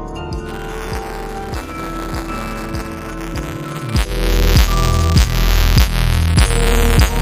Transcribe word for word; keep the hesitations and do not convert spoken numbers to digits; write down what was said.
(no speech)